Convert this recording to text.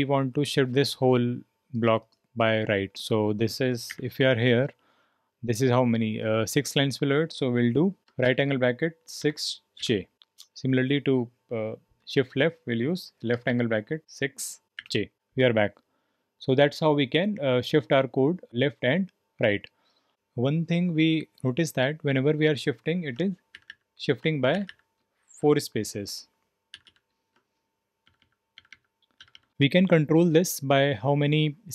we want to shift this whole block by right. So this is, if you are here, this is how many 6 lines below it. So we'll do right angle bracket 6j. Similarly to shift left, we'll use left angle bracket 6j. We are back. So that's how we can shift our code left and right. One thing we notice that whenever we are shifting, it is shifting by 4 spaces. We can control this by how many